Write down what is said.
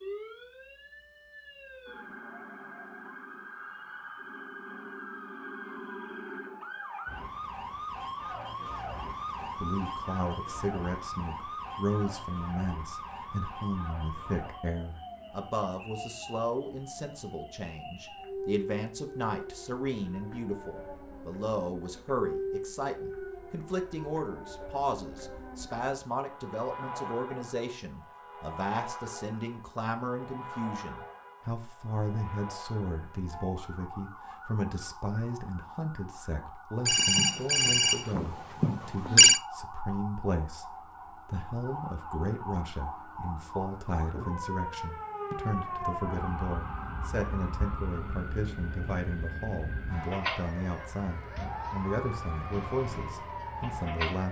A blue cloud of cigarette smoke rose from the manse and hung in the thick air. Above was a slow, insensible change, the advance of night, serene and beautiful. Below was hurry, excitement, conflicting orders, pauses, spasmodic developments of organization, a vast ascending clamor and confusion. How far they had soared, these Bolsheviki, from a despised and hunted sect less than 4 months ago, to this supreme place. The helm of great Russia, in full tide of insurrection, turned to the forbidden door, set in a temporary partition dividing the hall and locked on the outside. On the other side were voices, and somebody laughing.